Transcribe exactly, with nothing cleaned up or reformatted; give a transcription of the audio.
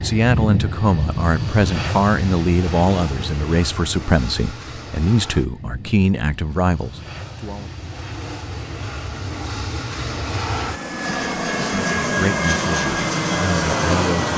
Seattle and Tacoma are at present far in the lead of all others in the race for supremacy, and these two are keen active rivals. Great natural beauty, railroads